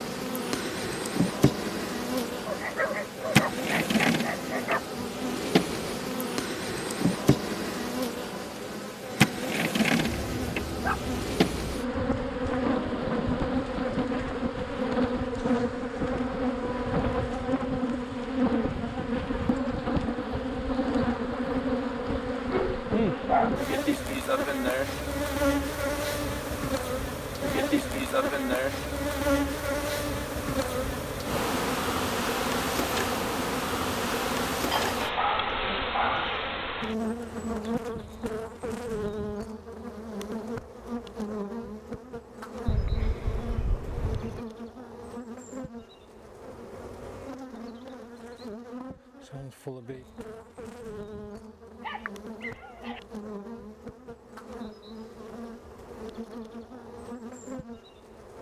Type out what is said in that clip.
Get these bees up in there. Get these bees up in there. Sounds full of bees.